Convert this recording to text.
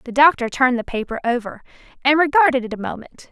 The doctor turned the paper over and regarded it a moment.